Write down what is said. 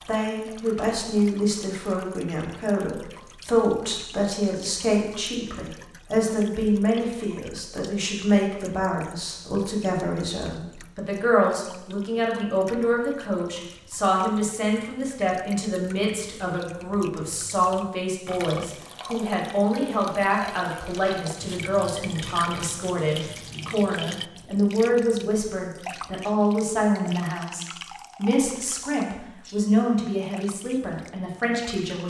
They, who best knew Mr. Frobenyankolo, thought that he had escaped cheaply, as there had been many fears that he should make the Baron's altogether his own. But the girls, looking out of the open door of the coach, saw him descend from the step into the midst of a group of solemn-faced boys, who had only held back out of politeness to the girls whom Tom escorted. Coroner, and the word was whispered that all was silent in the house. Miss Scrimp was known to be a heavy sleeper, and the French teacher was